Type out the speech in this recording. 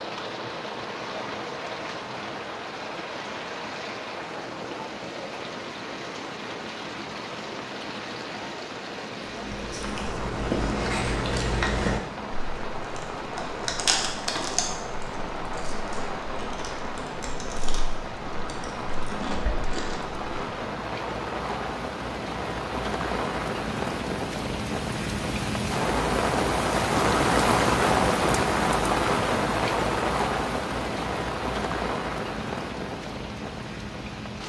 (no speech)